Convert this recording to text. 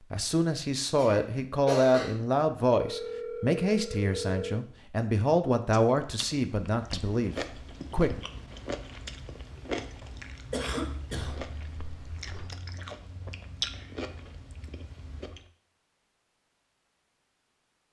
As soon as he saw it, he called out in loud voice, "Make haste here, Sancho, and behold what thou art to see but not to believe. Quick!"